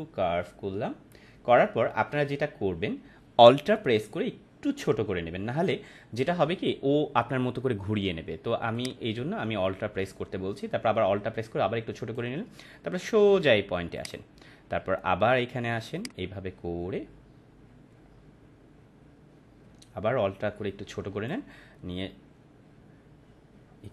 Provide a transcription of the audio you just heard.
Curve করলাম, করার পর আপনারা যেটা করবেন অল্টার প্রেস করে একটু ছোট করে নেবেন, না হলে যেটা হবে কি ও আপনার মতো করে ঘুরিয়ে নেবে। তো আমি এই জন্য আমি অল্টার প্রেস করতে বলছি, তারপর আবার অল্টার প্রেস করে আবার একটু ছোট করে নিলেন, তারপর সোজা এই পয়েন্টে আসেন, তারপর আবার এখানে আসেন, এইভাবে করে আবার অল্টার করে একটু ছোট করে নেন, নিয়ে